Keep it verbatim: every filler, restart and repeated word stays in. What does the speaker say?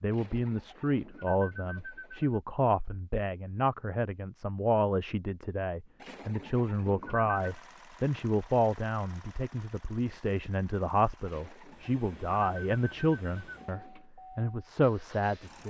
They will be in the street, all of them. She will cough and beg and knock her head against some wall as she did today, and the children will cry. Then she will fall down and be taken to the police station and to the hospital. She will die, and the children. And it was so sad to see.